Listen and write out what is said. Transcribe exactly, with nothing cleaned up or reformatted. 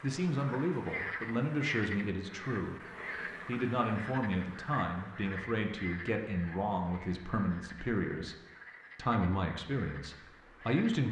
This seems unbelievable, but Leonard assures me it is true. He did not inform me at the time, being afraid to get in wrong with his permanent superiors. Time in my experience. I used in